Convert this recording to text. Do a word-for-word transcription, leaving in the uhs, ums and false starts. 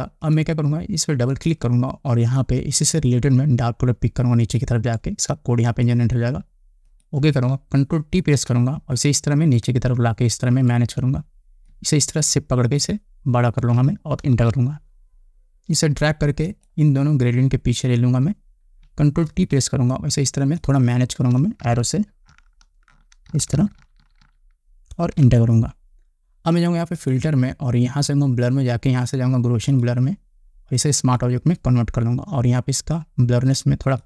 अब मैं क्या करूँगा, इस पर डबल क्लिक करूँगा और यहाँ पे इसी से रिलेटेड मैं डार्क कलर पिक करूँगा नीचे की तरफ जाके, इसका कोड यहाँ पे जनरेट हो जाएगा। ओके करूँगा, कंट्रोल टी प्रेस करूँगा और इसे इस तरह मैं नीचे की तरफ ला के इस तरह मैं मैनेज करूँगा। इसे इस तरह से पकड़ के इसे बड़ा कर लूँगा मैं और इंटर करूँगा। इसे ड्रैग करके इन दोनों ग्रेडियंट के पीछे ले लूँगा मैं, कंट्रोल टी प्रेस करूँगा और इसे इस तरह मैं थोड़ा मैनेज करूँगा मैं एरो से इस तरह और इंटर करूँगा। अब मैं जाऊँगा यहाँ पे फिल्टर में और यहाँ से मैं ब्लर में जाके यहाँ से जाऊँगा ग्रोशन ब्लर में और इसे स्मार्ट ऑब्जेक्ट में कन्वर्ट कर लूँगा और यहाँ पे इसका ब्लरनेस में थोड़ा